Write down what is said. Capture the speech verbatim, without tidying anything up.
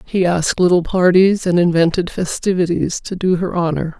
He asked little parties and invented festivities to do her honor.